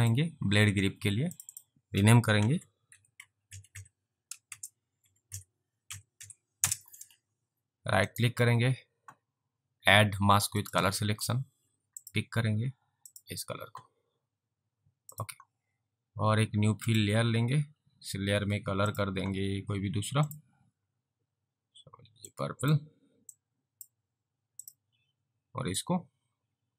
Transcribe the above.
आएंगे blade grip के लिए, रीनेम करेंगे। राइट क्लिक करेंगे, add mask with colour selection, टिक करेंगे इस कलर को। ओके, और एक न्यू फिल लेयर लेंगे, इस लेयर में कलर कर देंगे कोई भी दूसरा, पर्पल, और इसको